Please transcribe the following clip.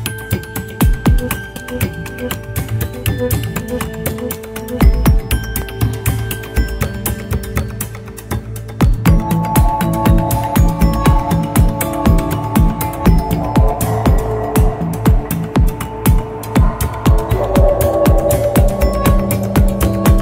(no speech)